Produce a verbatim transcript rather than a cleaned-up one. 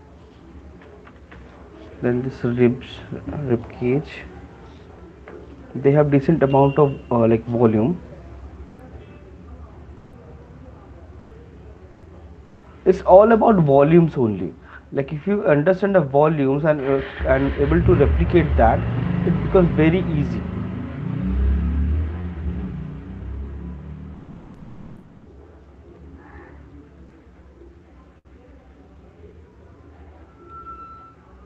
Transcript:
Then this ribs, rib cage, they have decent amount of uh, like volume. It's all about volumes only. Like if you understand the volumes and uh, and able to replicate that, it becomes very easy.